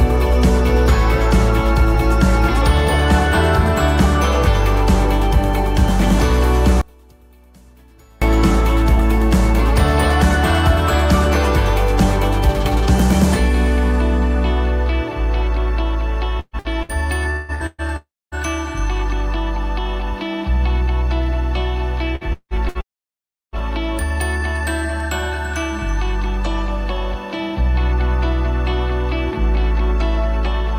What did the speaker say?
(no speech)